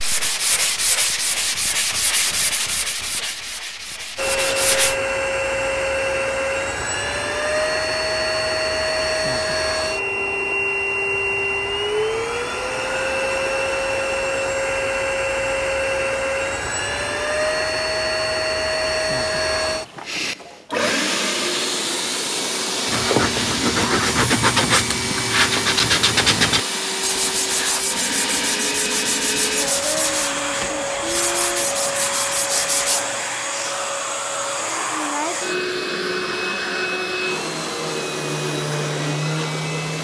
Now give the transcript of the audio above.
(no speech)